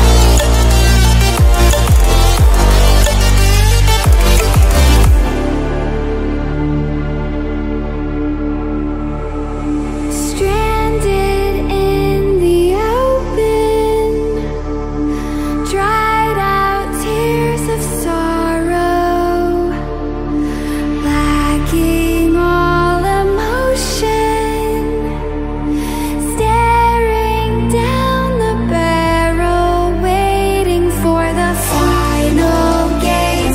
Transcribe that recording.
(no speech)